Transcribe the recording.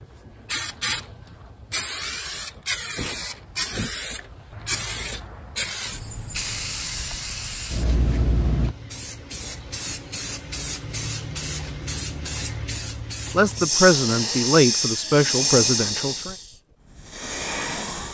Lest the president be late for the special presidential train.